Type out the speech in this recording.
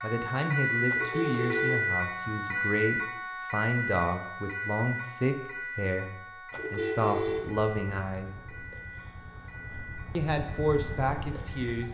By the time he had lived 2 years in the house, he was a great, fine dog, with long, thick hair and soft, loving eyes. He had forced back his tears